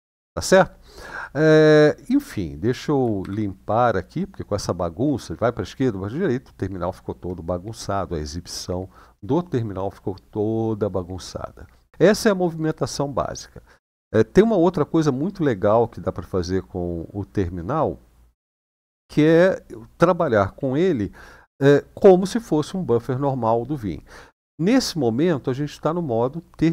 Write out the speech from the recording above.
Tá certo? Enfim, deixa eu limpar aqui, porque com essa bagunça, vai para a esquerda, vai para a direita, o terminal ficou todo bagunçado, a exibição do terminal ficou toda bagunçada. Essa é a movimentação básica. Tem uma outra coisa muito legal que dá para fazer com o terminal, que é trabalhar com ele como se fosse um buffer normal do Vim. Nesse momento, a gente está no modo